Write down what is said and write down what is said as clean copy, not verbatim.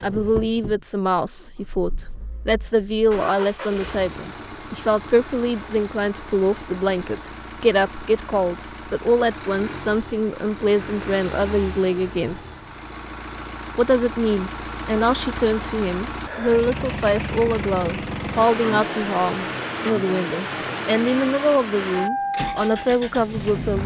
I believe it's a mouse, he thought. That's the veal I left on the table. He felt fearfully disinclined to pull off the blanket, get up, get cold, but all at once something unpleasant ran over his leg again. What does it mean? And now she turned to him, her little face all aglow, holding out her arms near the window. And in the middle of the room, on a table covered with a